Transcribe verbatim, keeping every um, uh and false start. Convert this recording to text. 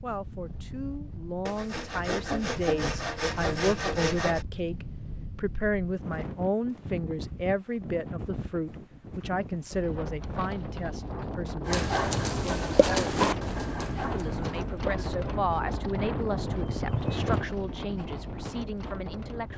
Well, for two long, tiresome days I worked over that cake, preparing with my own fingers every bit of the fruit, which I consider was a fine test of perseverance and sustainability. Capitalism may progress so far as to enable us to accept structural changes proceeding from an intellectual